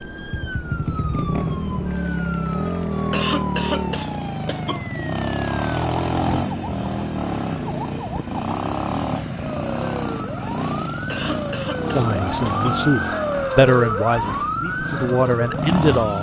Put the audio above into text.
Better and wiser, leap into the water and end it all.